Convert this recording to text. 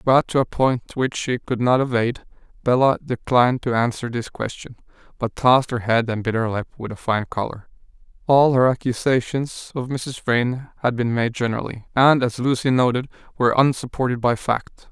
But to a point which she could not evade, Bella declined to answer this question, but tossed her head and bit her lip with a fine color. All her accusations of Mrs. Vrain had been made generally, and, as Lucy noted, were unsupported by fact.